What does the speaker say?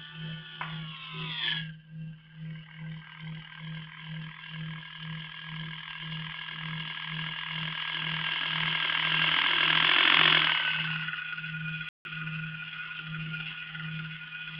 (no speech)